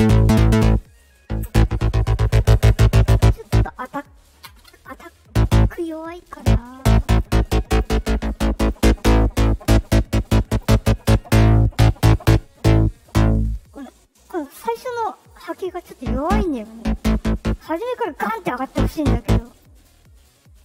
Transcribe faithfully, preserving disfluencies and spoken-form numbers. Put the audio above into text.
アタック、アタック弱いかな。この、この最初の波形がちょっと弱いんだよね。初めからガンって上がってほしいんだけど。